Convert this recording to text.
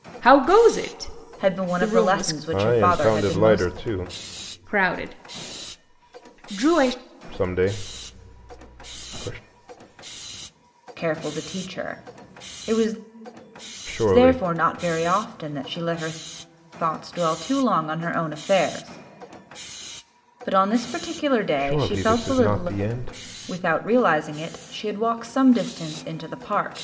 How goes it? Had been one of her lessons which her father had been lighter too. Crowded. Drew someday. Careful to teach her. It was therefore not very often that she let her thoughts dwell too long on her own affairs. But on this particular day, she felt a little, without realizing it, she had walked some distance into the park.